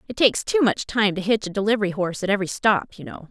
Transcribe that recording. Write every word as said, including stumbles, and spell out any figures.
It takes too much time to hitch a delivery horse at every stop, you know.